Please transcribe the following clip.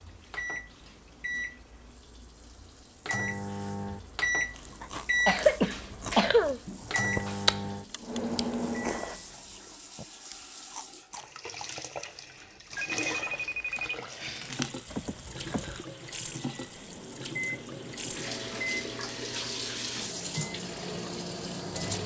(no speech)